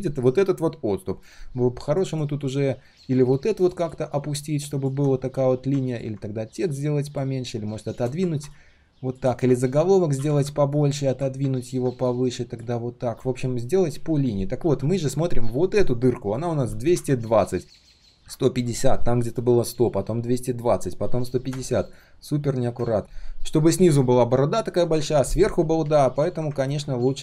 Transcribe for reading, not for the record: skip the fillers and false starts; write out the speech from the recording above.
вот этот вот отступ. По-хорошему тут уже или вот это вот как-то опустить, чтобы была такая вот линия, или тогда текст сделать поменьше, или может отодвинуть вот так, или заголовок сделать побольше, отодвинуть его повыше, тогда вот так. В общем, сделать по линии. Так вот, мы же смотрим вот эту дырку, она у нас 220. 150, там где-то было 100, потом 220, потом 150. Супер неаккурат. Чтобы снизу была борода такая большая, сверху балда, поэтому, конечно, лучше